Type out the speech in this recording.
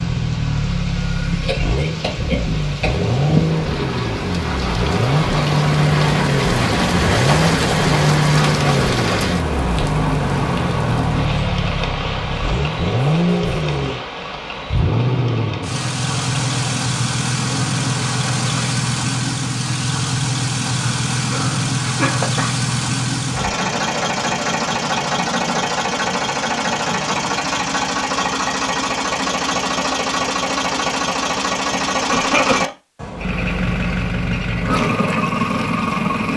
(no speech)